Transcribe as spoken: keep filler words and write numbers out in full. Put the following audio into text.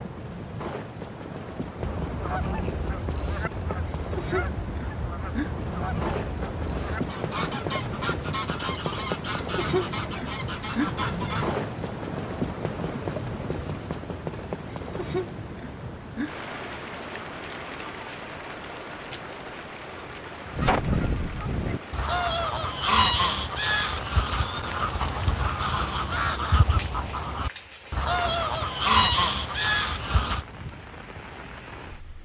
(no speech)